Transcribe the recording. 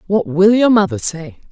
What will your mother say?